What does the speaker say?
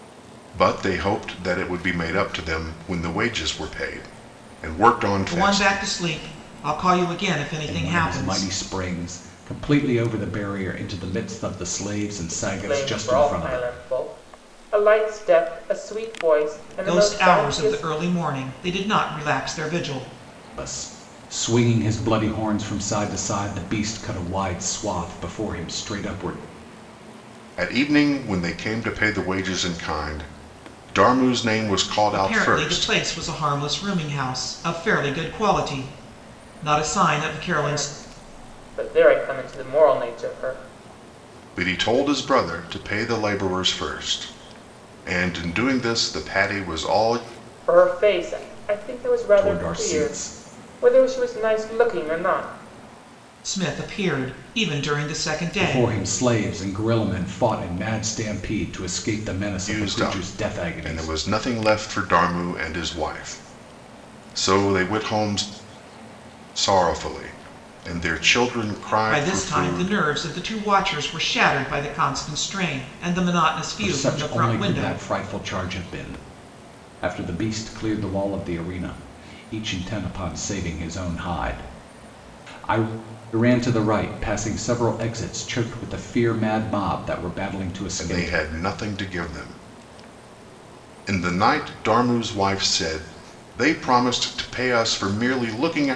But they hoped that it would be made up to them when the wages were paid, and worked on fast. Go on back to sleep. I'll call you again if anything happens. Mighty springs, completely over the barrier into the midst of the slaves and sagas just in front of it. A light step, a sweet voice, and those hours of the early morning, they did not relax their vigil. Swinging his bloody horns from side to side, the beast cut a wide swath before him straight upward. At evening, when they came to pay the wages in kind, Dharmu's name was called out first. Apparently the place was a harmless rooming house, of fairly good quality. Not a sign of Carolyn's... But there I come into the moral nature of her. But he told his brother to pay the laborers first. And in doing this, the patty was all... For her face, I think it was rather clear whether she was nice looking or not. Smith appeared, even during the second day. Before him, slaves and gorilla men fought in mad stampede to escape the menace of the creature's death agonies. And there was nothing left for Dharmu and his wife. So they went home sorrowfully, and their children cried for food. By this time, the nerves of the two watchers were shattered by the constant strain and the monotonous view from the front window. Could that frightful charge have been? After the beast cleared the wall of the arena, each intent upon saving his own hide, I ran to the right, passing several exits choked with the fear-mad mob that were battling to escape. And they had nothing to give them. In the night, Dharmu's wife said, "They promised to pay us for merely looking at